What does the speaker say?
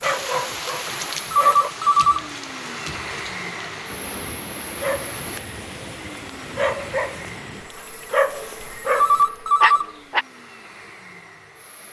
(no speech)